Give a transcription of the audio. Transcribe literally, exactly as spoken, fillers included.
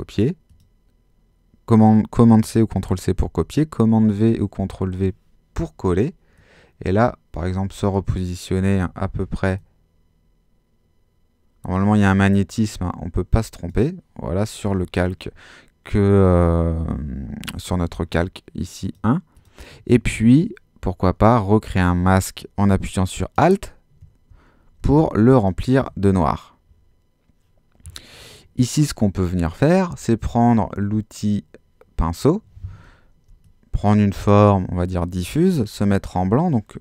copier. Commande, commande C ou contrôle C pour copier. Commande V ou contrôle V pour coller. Et là, par exemple, se repositionner à peu près. Normalement, il y a un magnétisme, hein, on ne peut pas se tromper. Voilà, sur le calque, que euh, sur notre calque ici un. Et puis, pourquoi pas, recréer un masque en appuyant sur Alt pour le remplir de noir. Ici, ce qu'on peut venir faire, c'est prendre l'outil pinceau, prendre une forme, on va dire diffuse, se mettre en blanc. Donc